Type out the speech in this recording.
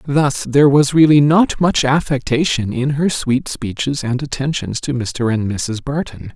Thus, there was really not much affectation in her sweet speeches and attentions to Mr. and Mrs. Barton.